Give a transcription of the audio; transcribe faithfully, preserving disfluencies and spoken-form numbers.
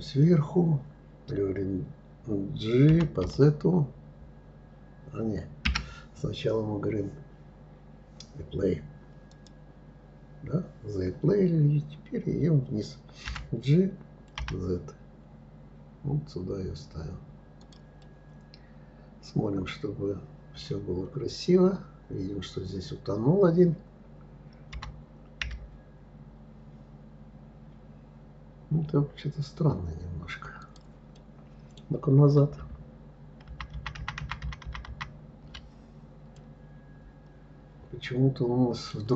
сверху, говорим G по Z. А не, сначала мы говорим play. Да, Z play, и теперь идем вниз. G, Z. Вот сюда я ставил. Смотрим, чтобы все было красиво. Видим, что здесь утонул один. Ну, это что-то странно немножко. Ну-ка назад. Почему-то у нас вдруг